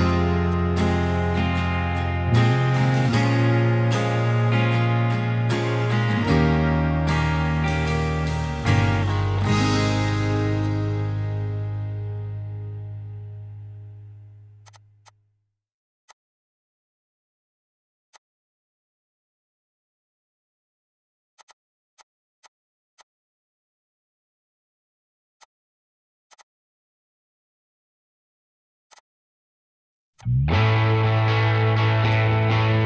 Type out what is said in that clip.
(no speech)